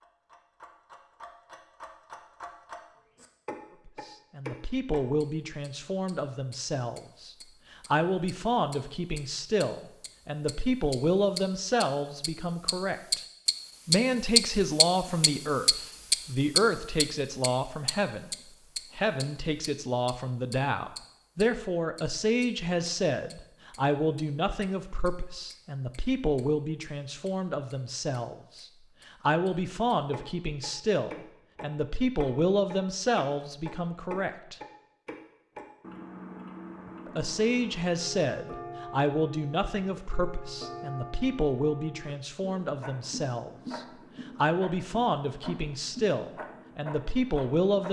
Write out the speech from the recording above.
And the people will be transformed of themselves. I will be fond of keeping still, and the people will of themselves become correct. Man takes his law from the earth takes its law from heaven. Heaven takes its law from the Tao. Therefore a sage has said, I will do nothing of purpose, and the people will be transformed of themselves. I will be fond of keeping still, and the people will of themselves become correct. A sage has said, I will do nothing of purpose, and the people will be transformed of themselves. I will be fond of keeping still, and the people will of